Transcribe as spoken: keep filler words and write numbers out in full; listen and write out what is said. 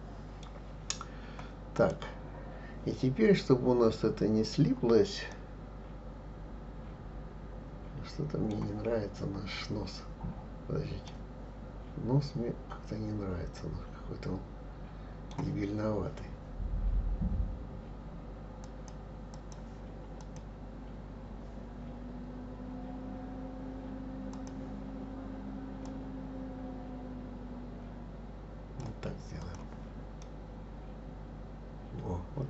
Так, и теперь, чтобы у нас это не слиплось, что-то мне не нравится наш нос. Подождите. Нос мне как-то не нравится, какой-то он дебильноватый. Вот так сделаем. О, вот